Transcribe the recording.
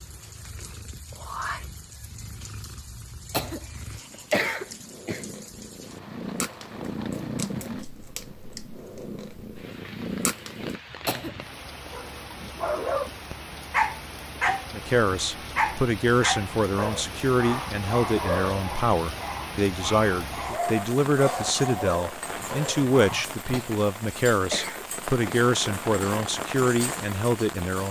Karas put a garrison for their own security and held it in their own power. They desired. They delivered up the citadel, into which the people of Machaerus put a garrison for their own security and held it in their own